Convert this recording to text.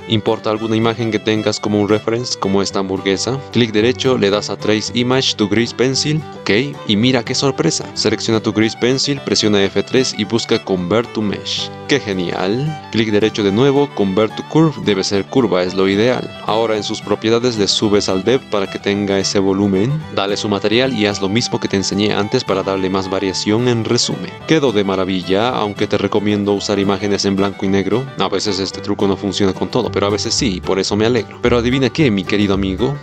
Importa alguna imagen que tengas como un reference, como esta hamburguesa. Clic derecho, le das a Trace Image to Grease Pencil. Ok, y mira qué sorpresa. Selecciona tu Grease Pencil, presiona F3 y busca Convert to Mesh. ¡Qué genial! Clic derecho de nuevo, Convert to Curve, debe ser curva, es lo ideal. Ahora en sus propiedades le subes al depth para que tenga ese volumen. Dale su material y haz lo mismo que te enseñé antes para darle más variación en resumen. Quedó de maravilla, aunque te recomiendo usar imágenes en blanco y negro. A veces este truco no funciona con todo, pero a veces sí, y por eso me alegro. Pero adivina qué, mi querido amigo.